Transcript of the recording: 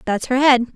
That's her head.